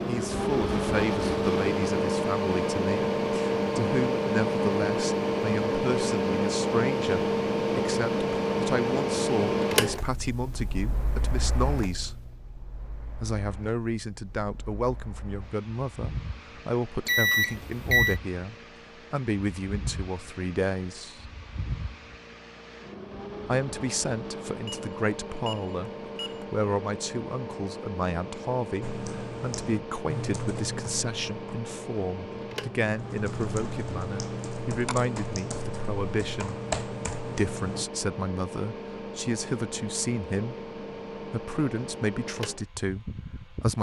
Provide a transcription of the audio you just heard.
He is full of the favours of the ladies of his family to me, to whom, nevertheless, I am personally a stranger, except that I once saw Miss Patty Montague at Miss Nolly's. As I have no reason to doubt a welcome from your good mother, I will put everything in order here, and be with you in 2 or 3 days. I am to be sent for into the great parlour, where are my 2 uncles and my Aunt Harvey, and to be acquainted with this concession in form. Again, in a provocative manner, he reminded me of the prohibition. Difference, said my mother. She has hitherto seen him. Her prudence may be trusted to, as my